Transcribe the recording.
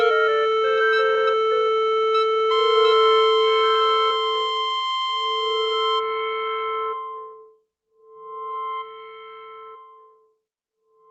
(no speech)